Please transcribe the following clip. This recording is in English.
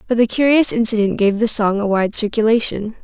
but the curious incident gave the song a wide circulation.